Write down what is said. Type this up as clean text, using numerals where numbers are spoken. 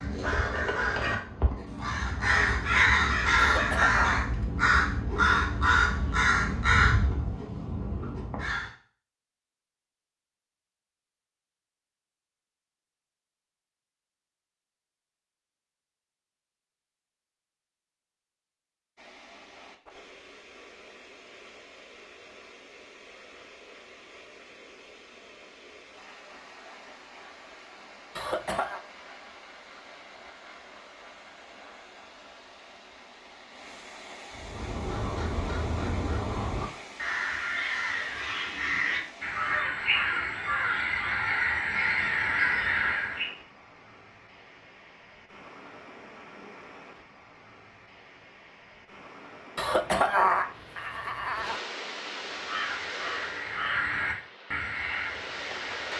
(no speech)